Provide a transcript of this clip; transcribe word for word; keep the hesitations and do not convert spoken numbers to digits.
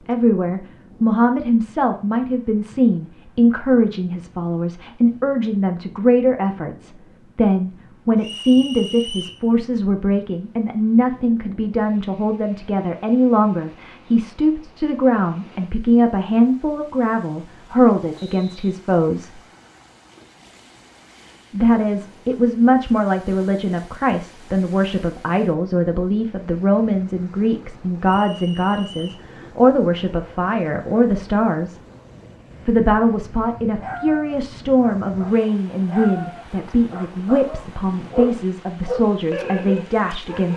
Everywhere Muhammad himself might have been seen, encouraging his followers and urging them to greater efforts. Then, when it seemed as if his forces were breaking and that nothing could be done to hold them together any longer, he stooped to the ground and, picking up a handful of gravel, hurled it against his foes. That is, it was much more like the religion of Christ than the worship of idols or the belief of the Romans and Greeks in gods and goddesses, or the worship of fire or the stars. For the battle was fought in a furious storm of rain and wind that beat like whips upon the faces of the soldiers as they dashed against